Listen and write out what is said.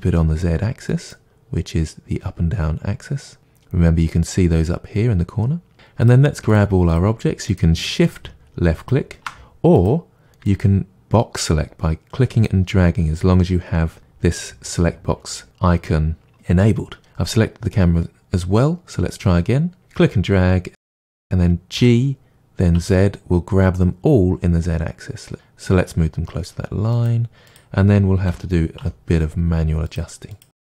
put on the Z-axis, which is the up and down axis. Remember, you can see those up here in the corner. And then let's grab all our objects. You can shift left click, or you can box select by clicking and dragging, as long as you have this select box icon enabled. I've selected the camera as well, so let's try again. Click and drag, and then G, then Z will grab them all in the Z axis. So let's move them close to that line, and then we'll have to do a bit of manual adjusting.